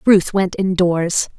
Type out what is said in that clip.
Ruth went indoors.